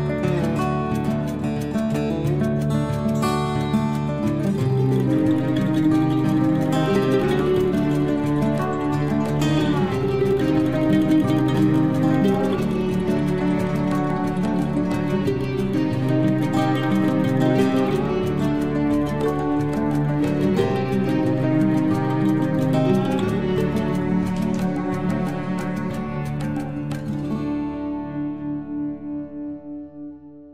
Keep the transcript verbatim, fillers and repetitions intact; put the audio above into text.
(no speech)